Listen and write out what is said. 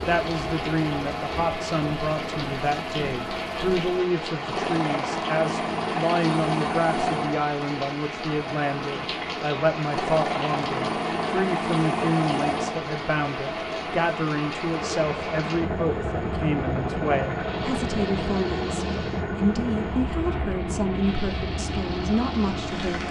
That was the dream that the hot sun brought to me that day, through the leaves of the trees, as, lying on the grass of the island on which we had landed, I let my thought wander, free from the human links that had bound it, gathering to itself every hope that came in its way. Hesitated for an answer. Indeed, we had heard some imperfect stories, not much to hear.